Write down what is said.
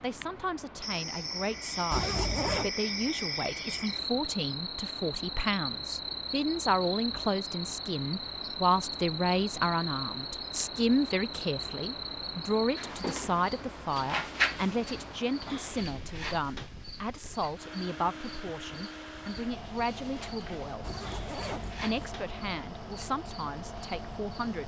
They sometimes attain a great size, but their usual weight is from 14 to 40 pounds. Fins are all enclosed in skin, whilst their rays are unarmed. Skim very carefully, draw it to the side of the fire, and let it gently simmer till done. Add salt in the above proportion and bring it gradually to a boil. An expert hand will sometimes take 400